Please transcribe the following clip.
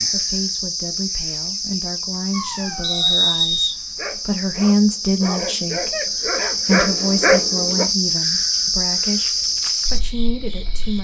Her face was deadly pale, and dark lines showed below her eyes, but her hands did not shake, and her voice was low and even, brackish, but she needed it too much.